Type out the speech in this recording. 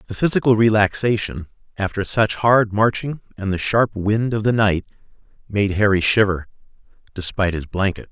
The physical relaxation, after such hard marching and the sharp wind of the night, made Harry shiver, despite his blanket.